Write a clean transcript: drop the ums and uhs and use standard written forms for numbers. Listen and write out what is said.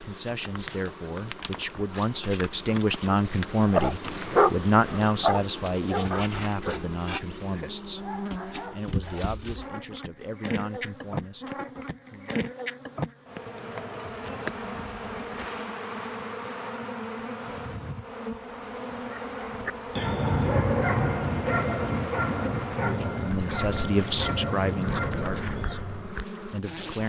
Concessions, therefore, which would once have extinguished nonconformity, would not now satisfy even one-half of the nonconformists, and it was the obvious interest of every nonconformist whom the necessity of subscribing to the articles and of declaring